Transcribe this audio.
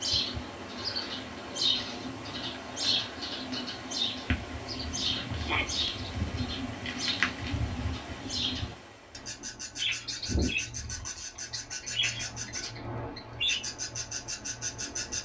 (no speech)